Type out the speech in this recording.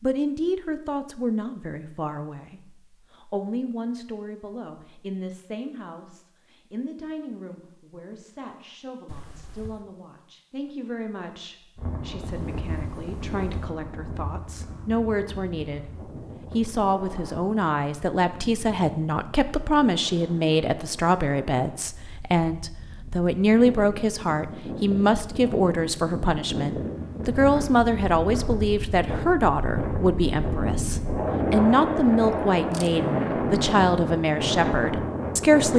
But indeed her thoughts were not very far away. Only one story below, in this same house, in the dining room where sat Chauvelin, still on the watch. "Thank you very much," she said mechanically, trying to collect her thoughts. No words were needed. He saw with his own eyes that Laptisa had not kept the promise she had made at the strawberry beds, and, though it nearly broke his heart, he must give orders for her punishment. The girl's mother had always believed that her daughter would be empress, and not the milk-white maiden, the child of a mere shepherd. Scarcely